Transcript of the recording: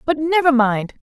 But never mind.